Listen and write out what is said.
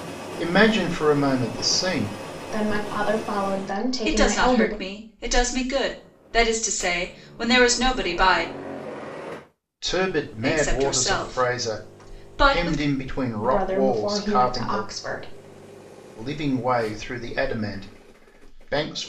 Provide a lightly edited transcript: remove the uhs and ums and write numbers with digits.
Imagine for a moment the scene. Then my father followed them, taking the helmet. It does not hurt me. It does me good. That is to say, when there is nobody by. Turbid, mad waters of Fraser, hemmed in between rock walls carving a living way through the adamant. Banks